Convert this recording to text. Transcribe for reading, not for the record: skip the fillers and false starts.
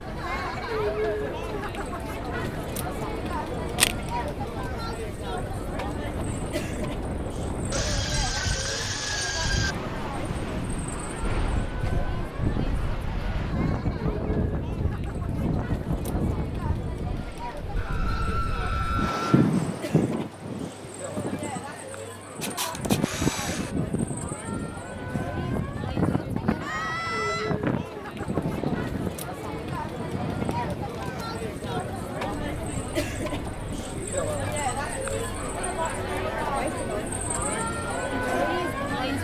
(no speech)